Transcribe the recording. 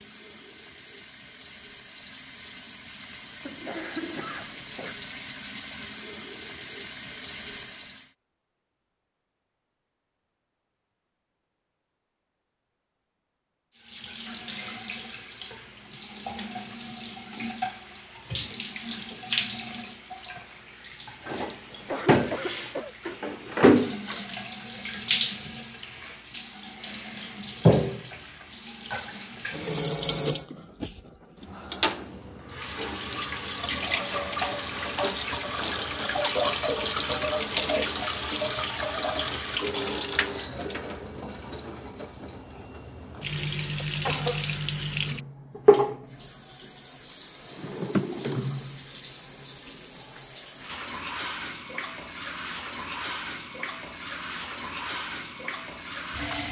(no speech)